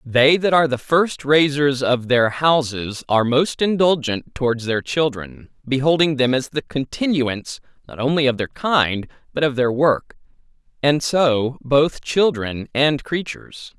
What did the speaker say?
They that are the first raisers of their houses are most indulgent towards their children, beholding them as the continuance not only of their kind, but of their work, and so both children and creatures.